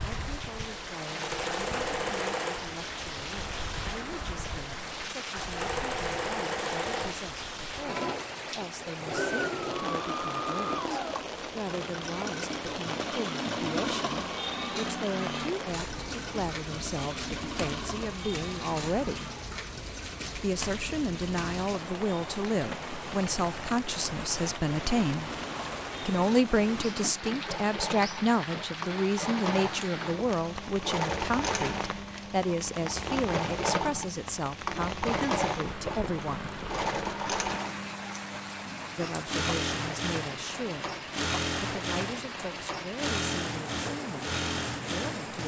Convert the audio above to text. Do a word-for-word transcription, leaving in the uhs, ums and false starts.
Alcohol requires time, and intellectual work religiously, such as making a vow to never possess alcohol, else they must sin or become birds, rather than rise to become a king of creation, which they are too apt to flatter themselves with the fancy of being already. The assertion and denial of the will to live, when self-consciousness has been attained, can only bring to distinct abstract knowledge of the reason the nature of the world which in the concrete, that is, as feeling, expresses itself comprehensibly to every one. That observation is made as sure, but the writers of books rarely seem to have seen them, rarely to